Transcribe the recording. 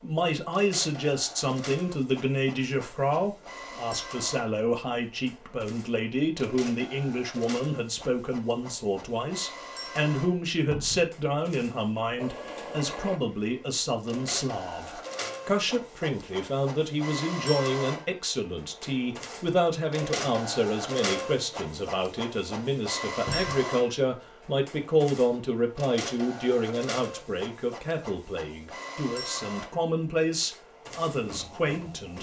"Might I suggest something to the gnädige Frau?" asked a sallow, high-cheekboned lady to whom the Englishwoman had spoken once or twice, and whom she had set down in her mind as probably a southern Slav. Kasyap Prinkley found that he was enjoying an excellent tea without having to answer as many questions about it as a Minister for Agriculture might be called on to reply to during an outbreak of cattle plague. Duous and commonplace, others quaint and